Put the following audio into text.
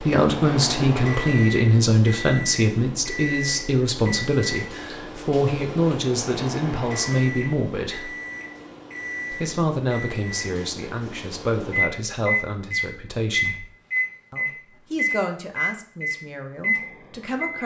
The outburst he can plead in his own defense, he admits, is irresponsibility, for he acknowledges that his impulse may be morbid. His father now became seriously anxious both about his health and his reputation. He is going to ask Miss Muriel to come across